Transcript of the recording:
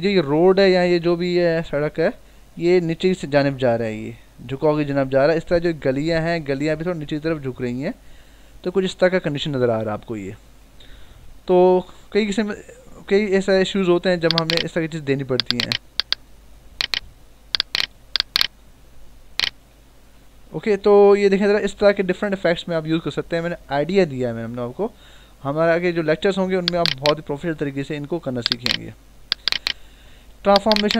ये रोड है या ये जो भी है सड़क है ये नीचे से जानिब जा रहा है, ये झुकाव की जानब जा रहा है। इस तरह जो गलियां हैं गलियां भी थोड़ा नीचे की तरफ झुक रही हैं, तो कुछ इस तरह का कंडीशन नज़र आ रहा है आपको ये। तो कई ऐसा इश्यूज़ होते हैं जब हमें इस तरह की चीज़ देनी पड़ती हैं। ओके, तो ये देखें ज़रा, इस तरह के डिफरेंट इफेक्ट्स में आप यूज़ कर सकते हैं। मैंने आइडिया दिया है मैंने आपको, हमारे आगे जो लेक्चर्स होंगे उनमें आप बहुत ही प्रोफेशनल तरीके से इनको करना सीखेंगे। ट्रांसफॉर्मेशन